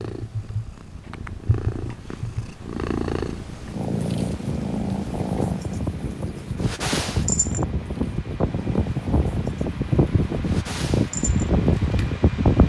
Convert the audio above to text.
(no speech)